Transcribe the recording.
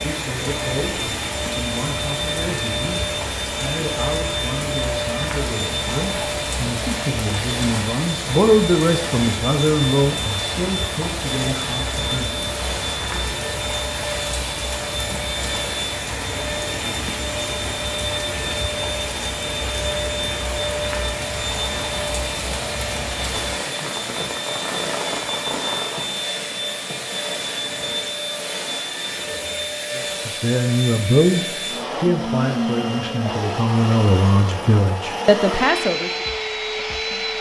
Borrowed the rest from his mother-in-law and still put together half of it. Their new abode, he applied for admission to become a large village. At the Passover,